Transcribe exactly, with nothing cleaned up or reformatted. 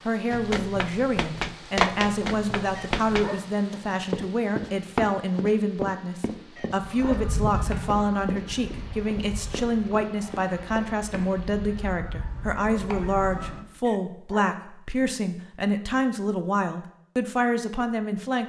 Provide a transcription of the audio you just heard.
Her hair was luxuriant, and as it was without the powder it was then the fashion to wear, it fell in raven blackness. A few of its locks had fallen on her cheek, giving its chilling whiteness by the contrast a more deadly character. Her eyes were large, full, black, piercing, and at times a little wild. Good fires upon them in flank